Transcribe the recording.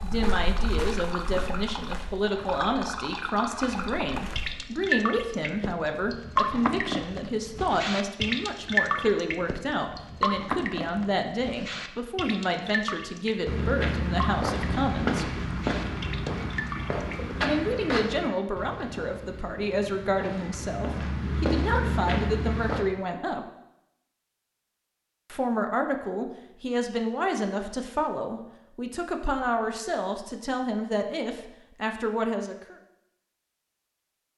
Dim ideas of the definition of political honesty crossed his brain, bringing with him, however, a conviction that his thought must be much more clearly worked out than it could be on that day, before he might venture to give it birth in the House of Commons. In reading the general barometer of the party as regarded himself, he did not find that the mercury went up. Former article he has been wise enough to follow. We took upon ourselves to tell him that if, after what has occurred,